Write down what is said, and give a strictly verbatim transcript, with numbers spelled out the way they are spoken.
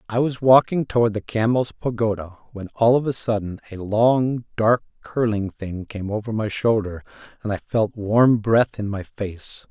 I was walking toward the Camel's Pagoda when all of a sudden a long, dark, curling thing came over my shoulder, and I felt warm breath in my face.